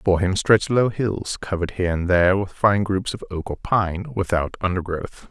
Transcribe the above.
For him stretched low hills, covered here and there with fine groups of oak or pine, without undergrowth.